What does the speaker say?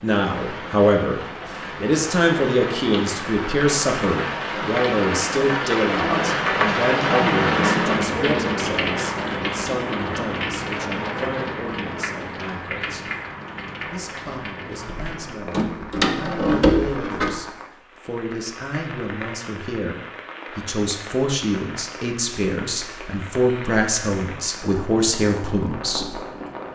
Now, however, it is time for the Achaeans to prepare supper while there is still daylight, and then Argos transport themselves with some tents which are required ornaments like banquets. This bound is advanced matter, for it is I who am master here. He chose 4 shields, 8 spears, and 4 brass helmets with horsehair plumes.